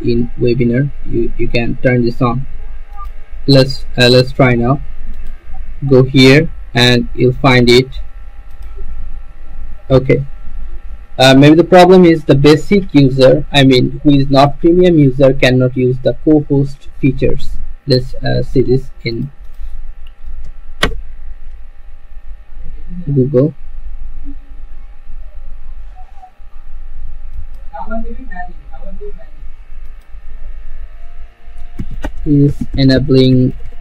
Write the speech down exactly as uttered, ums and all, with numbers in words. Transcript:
in webinar, you, you can turn this on. Let's uh, let's try now. Go here and you'll find it. Okay, uh, maybe the problem is the basic user, I mean who is not premium user, cannot use the co-host features. Let's uh, see this in Google. Is enabling